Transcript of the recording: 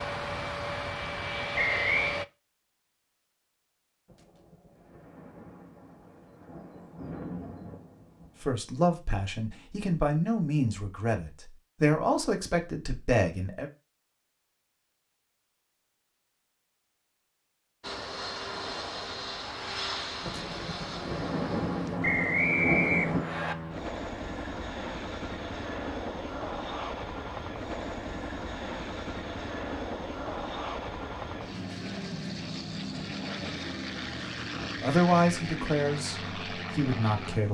First love passion, he can by no means regret it. They are also expected to beg in every otherwise, he declares, he would not care